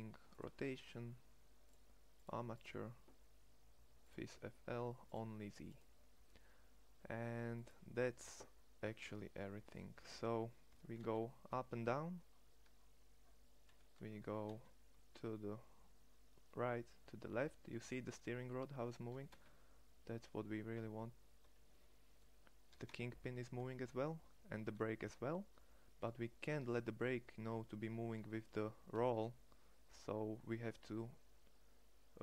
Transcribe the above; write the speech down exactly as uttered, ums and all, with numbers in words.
rotation, armature, Phys F L, only Z. And that's actually everything. So we go up and down, we go to the right, to the left. You see the steering rod how it's moving? That's what we really want. The kingpin is moving as well, and the brake as well, but we can't let the brake, you know, to be moving with the roll, so we have to